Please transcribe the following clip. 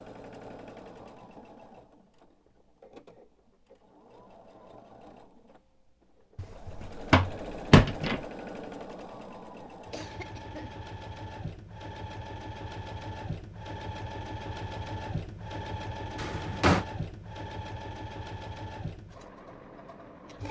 (no speech)